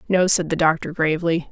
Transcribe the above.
"No," said the doctor gravely.